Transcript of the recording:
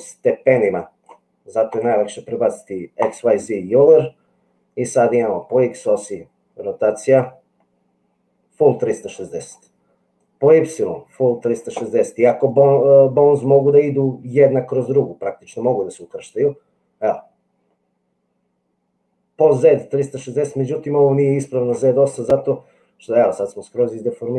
stepenima. Zato je najlakše prebaciti x, y, z i over. I sad imamo po x osi rotacija full 360. Po y full 360. Iako bones mogu da idu jedna kroz drugu, praktično mogu da se ukrštaju. Evo. Po z 360, međutim ovo nije ispravno z osa zato što evo sad smo skroz izdeformirali.